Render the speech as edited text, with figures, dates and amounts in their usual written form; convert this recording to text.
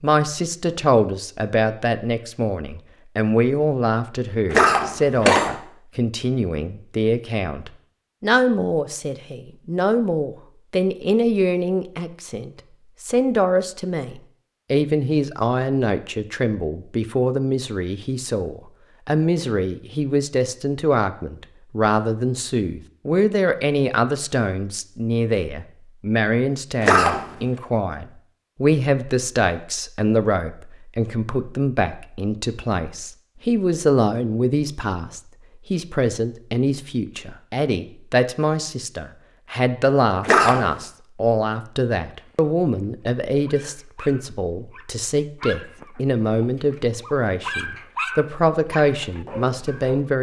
My sister told us about that next morning, and we all laughed at her, said Oliver, continuing the account. "No more," said he, "no more." Then in a yearning accent, "Send Doris to me." Even his iron nature trembled before the misery he saw, a misery he was destined to augment rather than soothe. "Were there any other stones near there?" Marion Stanley inquired. "We have the stakes and the rope, and can put them back into place." He was alone with his past, his present and his future. Addie, that's my sister, had the laugh on us all after that. A woman of Edith's principle to seek death in a moment of desperation. The provocation must have been very